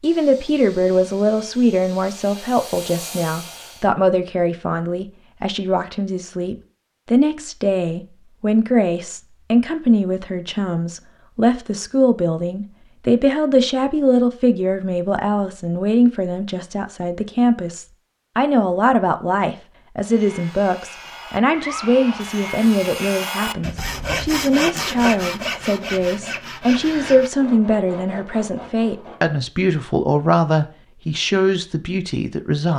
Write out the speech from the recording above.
Even the Peter bird was a little sweeter and more self-helpful just now, thought Mother Carey fondly, as she rocked him to sleep. The next day, when Grace, in company with her chums, left the school building, they beheld the shabby little figure of Mabel Allison waiting for them just outside the campus. "I know a lot about life, as it is in books, and I'm just waiting to see if any of it really happens. She's a nice child," said Grace, "and she deserves something better than her present fate." "Agnes beautiful, or rather, he shows the beauty that resides